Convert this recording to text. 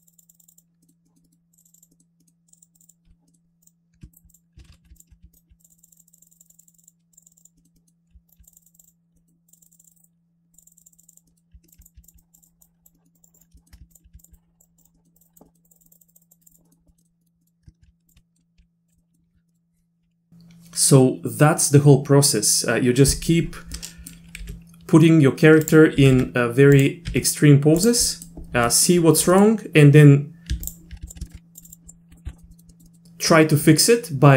So that's the whole process. You just keep putting your character in very extreme poses, see what's wrong, and then try to fix it by